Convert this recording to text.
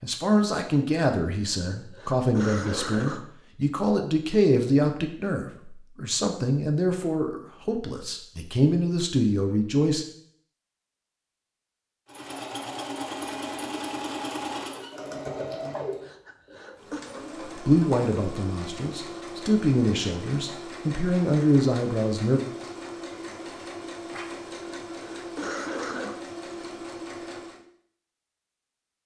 "As far as I can gather," he said, coughing above the spring, "you call it decay of the optic nerve, or something, and therefore hopeless." They came into the studio, rejoiced. Blue-white about the nostrils, stooping in his shoulders, and peering under his eyebrows nervously.